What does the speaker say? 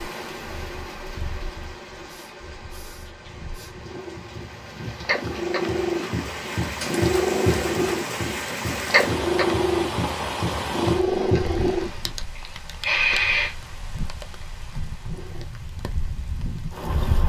(no speech)